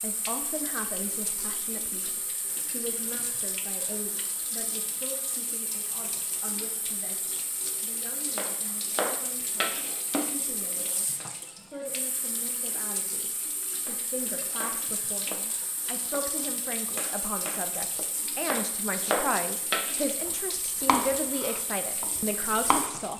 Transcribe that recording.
As often happens with passionate people, he was mastered by age, but was still seeking an object on which to vent. The young man in his teaching the little, stood in a submissive attitude, his finger clasped before him. I spoke to him frankly upon the subject, and, to my surprise, his interest seemed vividly excited. The crowd had stopped.